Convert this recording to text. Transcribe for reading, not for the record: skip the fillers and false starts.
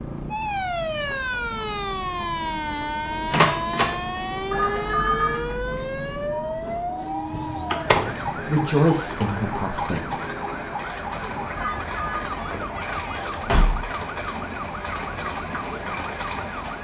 Rejoice in her prospects.